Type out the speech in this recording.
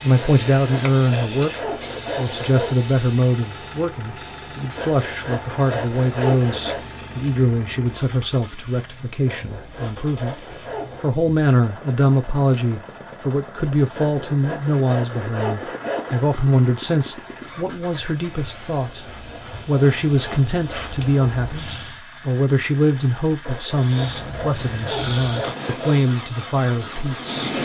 When I pointed out an error in her work, or suggested a better mode of working, it would flush like the heart of a white rose, and eagerly she would set herself to rectification or improvement. Her whole manner a dumb apology for what could be a fault in no eyes but her own. I have often wondered since what was her deepest thought, whether she was content to be unhappy, or whether she lived in hope of some blessedness beyond, the flame to the fire of Keats.